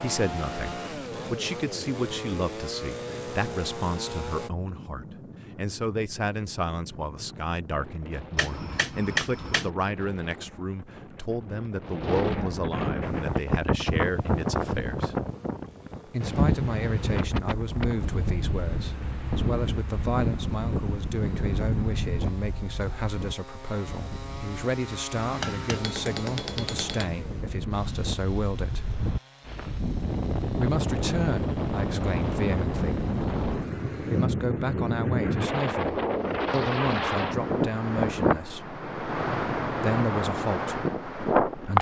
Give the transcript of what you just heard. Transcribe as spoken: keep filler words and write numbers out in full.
He said nothing, but she could see what she loved to see, that response to her own heart. And so they sat in silence while the sky darkened yet more, and the click of the rider in the next room told them that the world was alive and that they had a share in its affairs. In spite of my irritation, I was moved with these words, as well as with the violence my uncle was doing to his own wishes in making so hazardous a proposal. He was ready to start at a given signal, or to stay, if his master so willed it. "We must return," I exclaimed vehemently. "We must go back on our way to Snowfall." For the month I dropped down motionless. Then there was a halt, and